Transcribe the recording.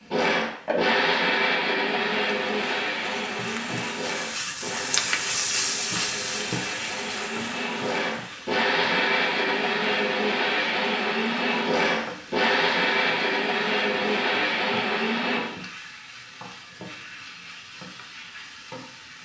(no speech)